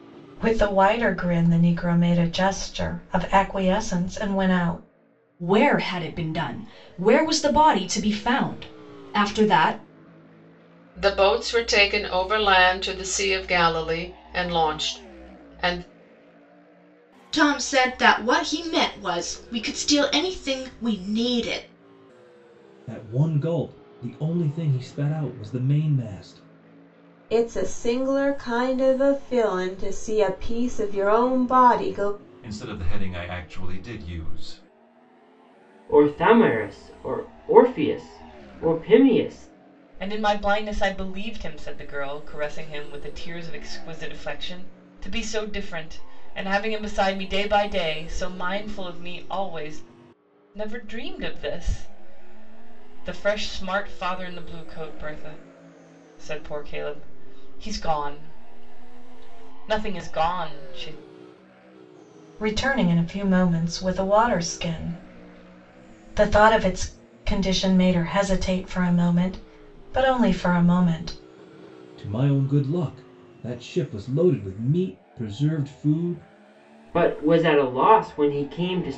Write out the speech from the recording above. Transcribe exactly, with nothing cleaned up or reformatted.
With a wider grin, the Negro made a gesture of acquiescence and went out. Where had it been done? Where was the body to be found? After that? The boats were taken overland to the Sea of Galilee and launched. And Tom said that what he meant was we could steal anything we needed. At one gulp, the only thing he spat out was the mainmast. It's a singular kind of a feeling to see a piece of your own body go instead of the heading I actually did use. Or Thamyris, or Orpheus, or Pimeus. And in my blindness I believed him, said the girl, caressing him with the tears of exquisite affection, to be so different, and having him beside me day by day, so mindful of me always. Never dreamed of this. The fresh, smart father in the blue coat, Bertha, said poor Caleb. He's gone. Nothing is gone, she... Returning in a few moments with a water skin. The thought of its condition made her hesitate for a moment, but only for a moment. To my own good luck, that ship was loaded with meat, preserved food. But was at a loss when he came to